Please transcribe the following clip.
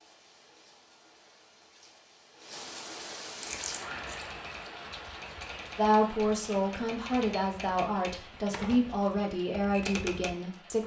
Thou poor soul, kind-hearted as thou art, dost weep already ere I do begin.